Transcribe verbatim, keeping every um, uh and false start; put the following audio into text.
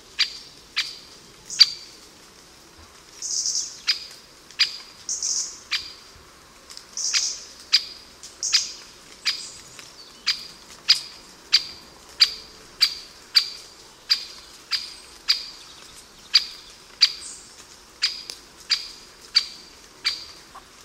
(no speech)